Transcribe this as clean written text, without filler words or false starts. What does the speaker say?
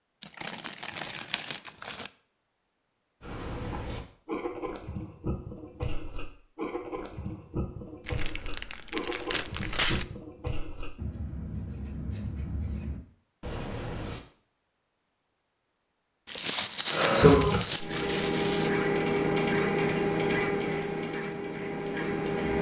So